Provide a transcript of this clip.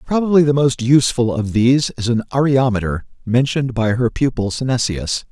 Probably the most useful of these is an areometer mentioned by her pupil Synesius.